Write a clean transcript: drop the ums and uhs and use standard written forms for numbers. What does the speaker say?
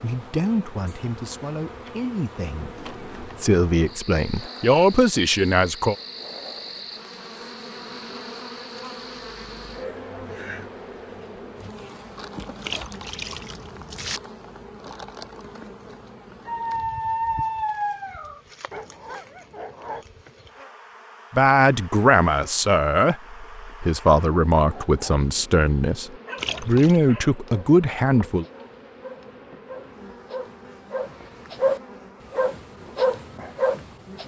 We don't want him to swallow anything, Sylvie explained. Your position as Bad grammar, sir, his father remarked with some sternness. Bruno took a good handful.